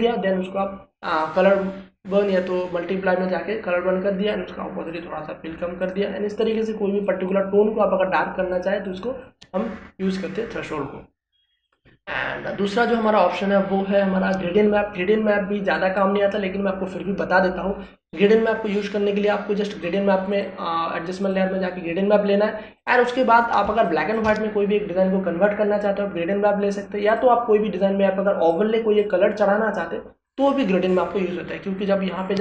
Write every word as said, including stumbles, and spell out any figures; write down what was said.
दिया, देन उसको आप कलर बर्न या तो मल्टीप्लाई में जाके कलर बर्न कर दिया एंड उसका ऑपोजिट थोड़ा सा फिल कम कर दिया। एंड इस तरीके से कोई भी पर्टिकुलर टोन को आप अगर डार्क करना चाहे तो उसको हम यूज़ करते हैं थ्रेशोल्ड को। एंड दूसरा जो हमारा ऑप्शन है वो है हमारा ग्रेडियंट मैप। ग्रेडियंट मैप भी ज़्यादा काम नहीं आता, लेकिन मैं आपको फिर भी बता देता हूँ। ग्रेडियंट मैप को यूज़ करने के लिए आपको जस्ट ग्रेडियंट मैप में एडजस्टमेंट लेयर में जाके ग्रेडियंट मैप लेना है एंड उसके बाद आप अगर ब्लैक एंड व्हाइट में कोई भी एक डिज़ाइन को कन्वर्ट करना चाहते हो ग्रेडियंट मैप ले सकते हैं, या तो आप कोई भी डिज़ाइन में आप अगर ओवरले कोई एक कलर चढ़ाना चाहते तो भी ग्रेडियंट मैप को यूज़ होता है, क्योंकि जब यहाँ पे